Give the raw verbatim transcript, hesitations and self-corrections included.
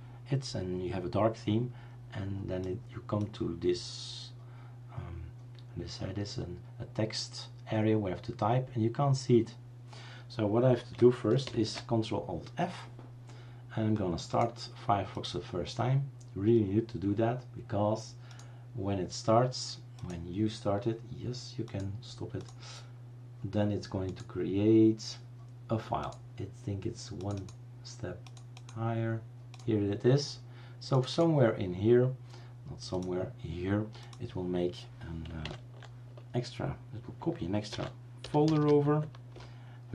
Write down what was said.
hits and you have a dark theme, and then it, you come to this um, this side is an, a text area where you have to type and you can't see it. So what I have to do first is Control Alt F, and I'm gonna start Firefox the first time. You really need to do that, because when it starts, when you start it, yes, you can stop it, then it's going to create a file. I think it's one step higher. Here it is. So somewhere in here, not somewhere here, it will make an uh, extra, it will copy an extra folder over.